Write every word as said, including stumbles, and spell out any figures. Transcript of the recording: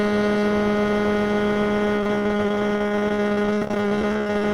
(no speech)